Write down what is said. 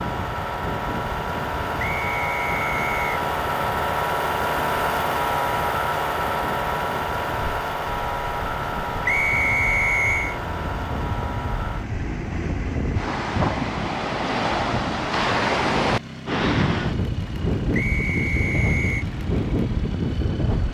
(no speech)